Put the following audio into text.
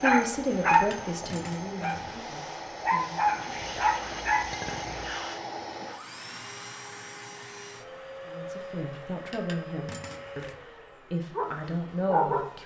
They were sitting at the breakfast table reading. It's a fear without troubling him. If I don't know